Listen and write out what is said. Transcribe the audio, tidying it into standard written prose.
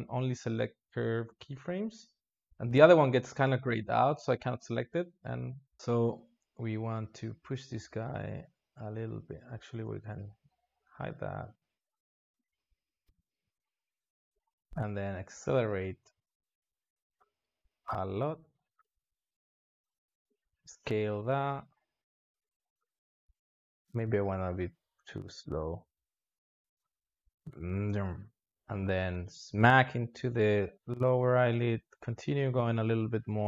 only select curve keyframes, and the other one gets kind of grayed out, so I cannot select it. And so we want to push this guy a little bit. Actually, we can hide that and then accelerate a lot, scale that. Maybe I want a bit too slow, and then smack into the lower eyelid, continue going a little bit more.